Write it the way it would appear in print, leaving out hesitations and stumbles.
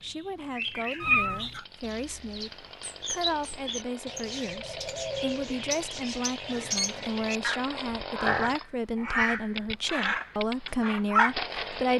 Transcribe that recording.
She would have golden hair, very smooth, cut off at the base of her ears, and would be dressed in black muslin and wear a straw hat with a black ribbon tied under her chin. Lola, coming nearer, but I